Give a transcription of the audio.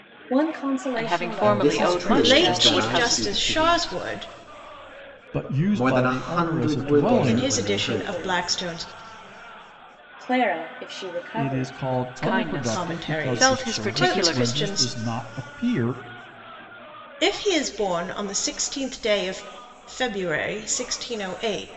One consolation. Having formerly owed money to late Chief Justice Shawswood, but used more than 100 rubles in his edition of Blackstone's Clara, if she recovers. It is called kindness commentary. Felt his particular Christians does not appear. If he is born on the 16th day of February 1608,